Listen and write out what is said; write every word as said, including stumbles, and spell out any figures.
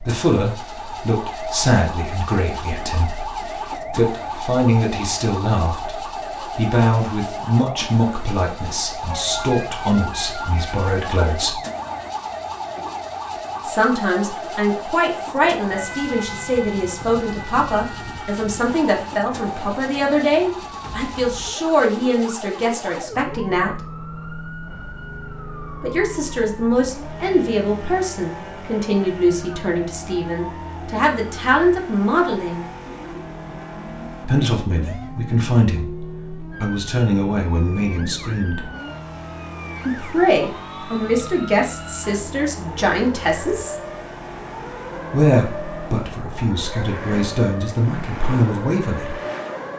The fuller looked sadly and gravely at him, but finding that he still laughed, he bowed with much mock politeness and stalked onwards in his borrowed clothes. Sometimes I'm quite frightened that Stephen should say that he has spoken to Papa, and from something that fell from Papa the other day, I feel sure he and Mister Guest are expecting that. But your sister is the most enviable person, continued Lucy, turning to Stephen, to have the talent of modelling. Hand it off, Mayling. We can find him. I was turning away when Mayling screamed. And pray, are Mister Guest's sisters giantesses? Where, but for a few scattered grey stones, is the mighty pile of Waverley?